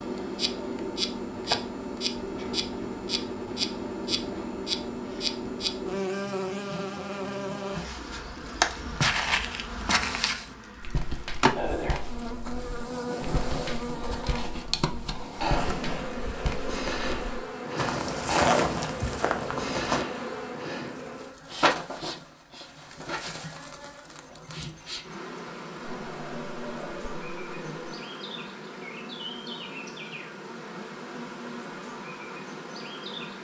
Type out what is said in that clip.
Out of there.